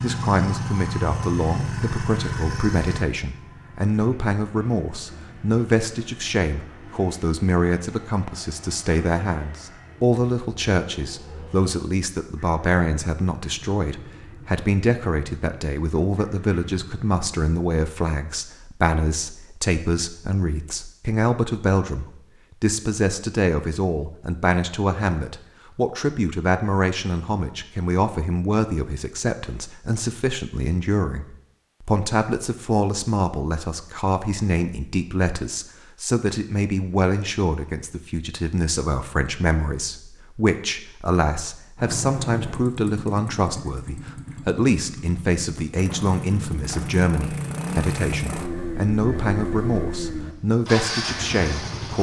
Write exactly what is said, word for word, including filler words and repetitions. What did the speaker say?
This crime was committed after long, hypocritical premeditation, and no pang of remorse, no vestige of shame caused those myriads of accomplices to stay their hands. All the little churches, those at least that the barbarians had not destroyed, had been decorated that day with all that the villagers could muster in the way of flags, banners, tapers, and wreaths. King Albert of Belgium, dispossessed today of his all and banished to a hamlet, what tribute of admiration and homage can we offer him worthy of his acceptance and sufficiently enduring? Upon tablets of flawless marble let us carve his name in deep letters, so that it may be well insured against the fugitiveness of our French memories, which, alas, have sometimes proved a little untrustworthy, at least in face of the age-long infamies of Germany. Meditation, and no pang of remorse, no vestige of shame,